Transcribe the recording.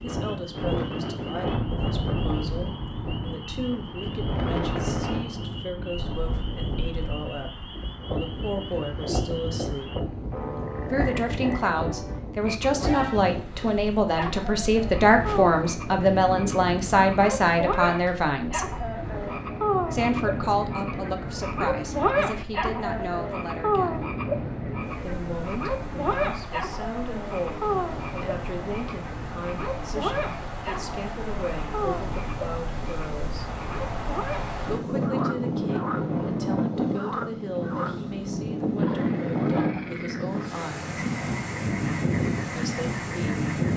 His eldest brother was delighted with his proposal, and the two wicked wretches seized Ferko's wolf and ate it all up, while the poor boy was still asleep. Through the drifting clouds, there was just enough light to enable them to perceive the dark forms of the melons lying side by side upon their vines. Sanford called up a look of surprise, as if he did not know the letter again. In a moment, the mouse was sound and whole, and after thanking the kind physician, it scampered away over the ploughed furrows. "Go quickly to the king, and tell him to go to the hill that he may see the wonder you have done with his own eyes." As they agreed,